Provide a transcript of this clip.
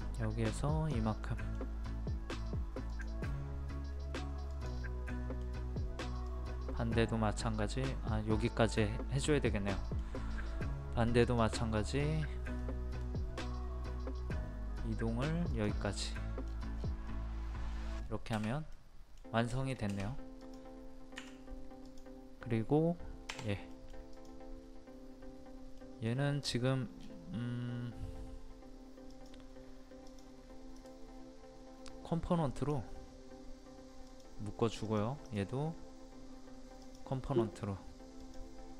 여기에서 이만큼. 반대도 마찬가지. 여기까지 해줘야 되겠네요. 반대도 마찬가지. 이동을 여기까지 이렇게 하면 완성이 됐네요. 그리고 얘는 지금 컴포넌트로 묶어주고요. 얘도 컴포넌트로